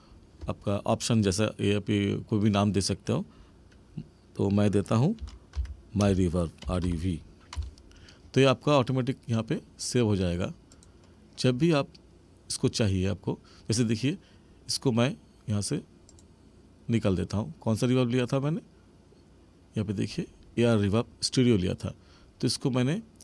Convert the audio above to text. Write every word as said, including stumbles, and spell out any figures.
आपका ऑप्शन जैसा ये पे कोई भी नाम दे सकते हो। तो मैं देता हूँ माई रिवर्ब आर ई वी। तो ये आपका ऑटोमेटिक यहाँ पे सेव हो जाएगा। जब भी आप इसको चाहिए आपको, जैसे देखिए इसको मैं यहाँ से निकाल देता हूँ। कौन सा रिवर्ब लिया था मैंने, यहाँ पे देखिए ए आर रिवर्ब स्टूडियो लिया था, तो इसको मैंने